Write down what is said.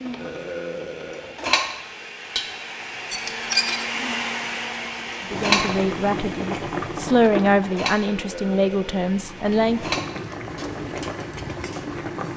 Began to read rapidly, slurring over the uninteresting legal terms, and